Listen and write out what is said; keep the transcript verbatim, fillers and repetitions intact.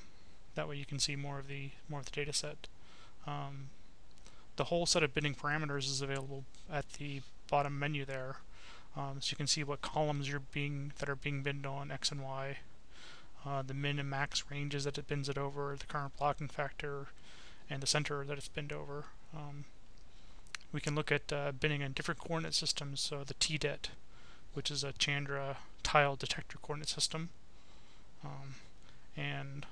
That way you can see more of the more of the data set. Um, the whole set of bidding parameters is available at the bottom menu there, um, so you can see what columns you're being that are being binned on, X and Y, uh, the min and max ranges that it bins it over, the current blocking factor, and the center that it's binned over. Um, we can look at uh, binning in different coordinate systems, so the T D E T, which is a Chandra tile detector coordinate system, um, and